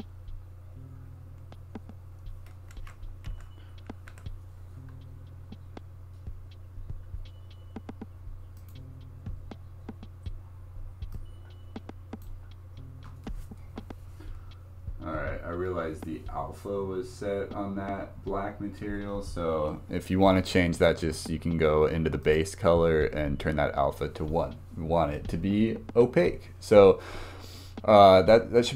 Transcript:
Alright, I realized the alpha was set on that black material, so if you want to change that, you can go into the base color and turn that alpha to 1. We want it to be opaque. So that should